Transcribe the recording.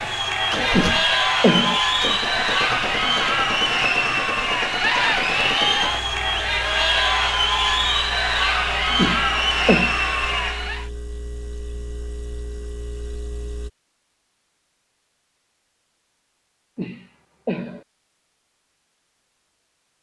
(no speech)